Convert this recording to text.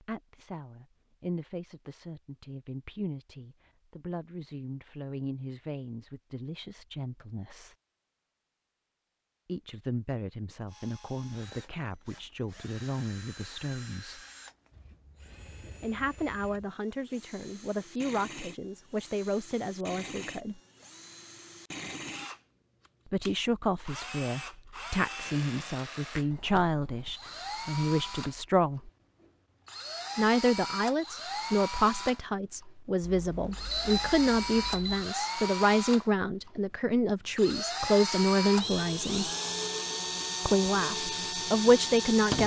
At this hour, in the face of the certainty of impunity, the blood resumed flowing in his veins with delicious gentleness. Each of them buried himself in a corner of the cab which jolted along over the stones. In half an hour the hunters returned with a few rock pigeons, which they roasted as well as they could. But he shook off his fear, taxing himself with being childish, and he wished to be strong. Neither the islets nor Prospect Heights was visible, and could not be from thence, for the rising ground and the curtain of trees closed the northern horizon. Kling laughed, of which they could not get